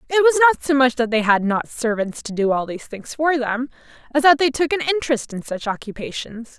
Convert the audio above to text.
It was not so much that they had not servants to do all these things for them, as that they took an interest in such occupations.